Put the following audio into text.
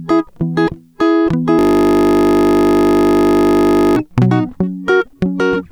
(no speech)